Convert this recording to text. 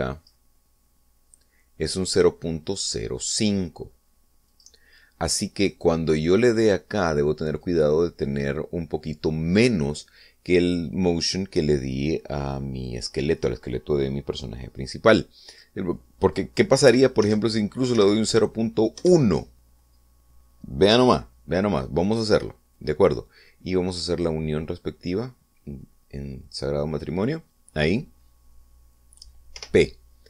es un 0.05. Así que cuando yo le dé acá, debo tener cuidado de tener un poquito menos que el motion que le di a mi esqueleto, al esqueleto de mi personaje principal. Porque, ¿qué pasaría, por ejemplo, si incluso le doy un 0.1? Vean nomás, vamos a hacerlo, ¿de acuerdo? Y vamos a hacer la unión respectiva en sagrado matrimonio. Ahí. P.